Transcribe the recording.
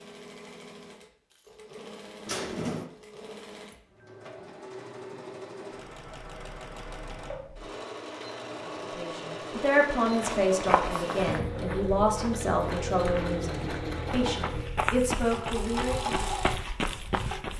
Thereupon his face darkened again, and he lost himself in troubled musing. Patient, it spoke the lyric.